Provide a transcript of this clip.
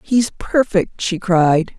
"He's perfect," she cried.